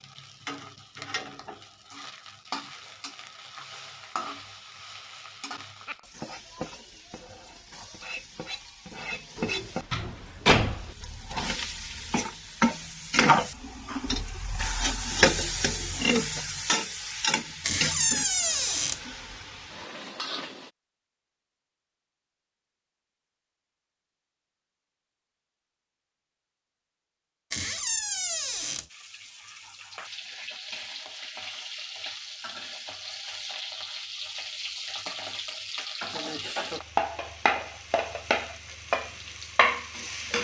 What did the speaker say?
(no speech)